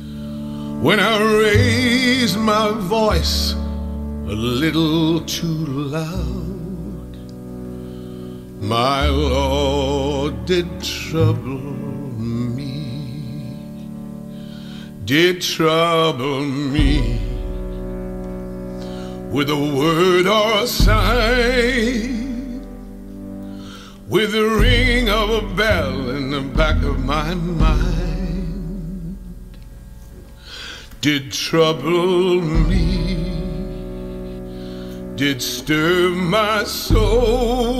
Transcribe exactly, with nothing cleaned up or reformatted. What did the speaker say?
When I raise my voice a little too loud, my Lord did trouble me, did trouble me with a word or a sign, with the ring of a bell in the back of my mind, did trouble me, did stir my soul.